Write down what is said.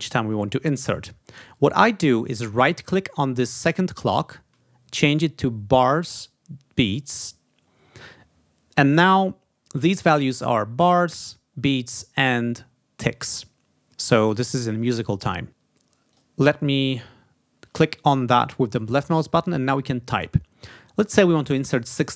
each time we want to insert. What I do is right-click on this second clock, change it to bars, beats, and now these values are bars, beats, and ticks. So this is in musical time. Let me click on that with the left mouse button, and now we can type. Let's say we want to insert 6